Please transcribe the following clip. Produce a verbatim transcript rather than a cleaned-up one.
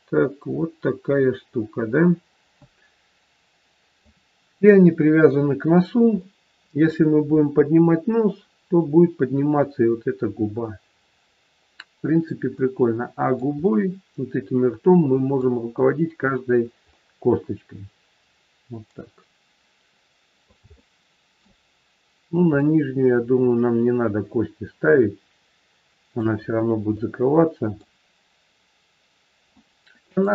Так, вот такая штука, да? Все они привязаны к носу. Если мы будем поднимать нос, то будет подниматься и вот эта губа. В принципе, прикольно. А губой, вот этим ртом, мы можем руководить каждой косточкой. Вот так. Ну, на нижнюю, я думаю, нам не надо кости ставить. Она все равно будет закрываться.